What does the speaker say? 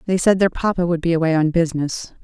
They said their papa would be away on business.